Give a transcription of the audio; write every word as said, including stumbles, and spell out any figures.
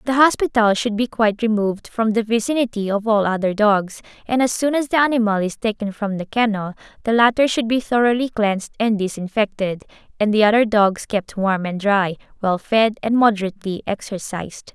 The hospital should be quite removed from the vicinity of all other dogs, and as soon as the animal is taken from the kennel, the latter should be thoroughly cleansed and disinfected, and the other dogs kept warm and dry, well fed and moderately exercised.